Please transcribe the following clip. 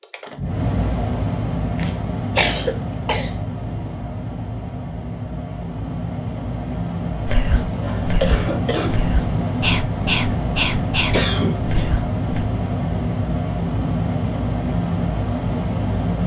(no speech)